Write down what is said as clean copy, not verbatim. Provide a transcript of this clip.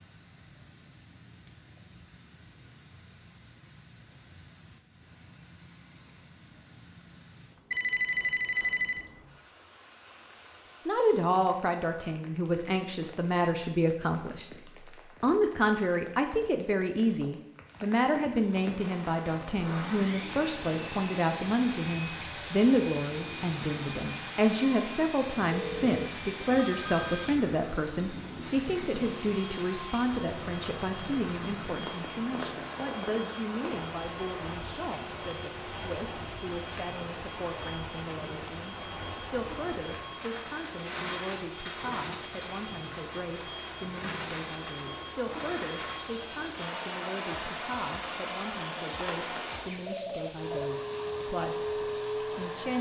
Not at all, cried D'Artagnan, who was anxious the matter should be accomplished. On the contrary, I think it very easy. The matter had been named to him by D'Artagnan, who in the first place pointed out the money to him, then the glory, and then the death. As you have several times since declared yourself the friend of that person, he thinks it his duty to respond to that friendship by sending you important information. What does you mean by boarding Michel? Said the Swiss, who was chatting with the four friends in the lower room. Still further, his confidence in the worthy Picard, at one time so great, diminished day by day. Still further, his confidence in the worthy Picard, at one time so great, diminished day by day. But